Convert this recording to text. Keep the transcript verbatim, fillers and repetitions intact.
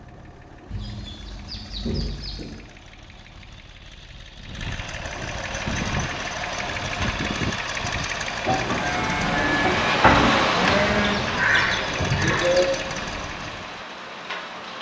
Good.